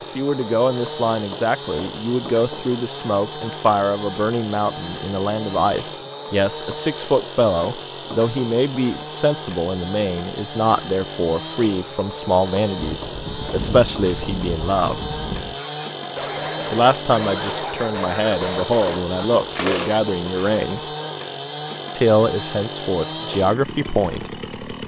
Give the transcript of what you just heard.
If you were to go in this line exactly, you would go through the smoke and fire of a burning mountain in a land of ice. Yes, a 6-foot fellow, though he may be sensible in the main, is not, therefore, free from small vanities, especially if he be in love. The last time I just turned my head, and behold, when I looked, you were gathering your reins. Till is henceforth Geography Point.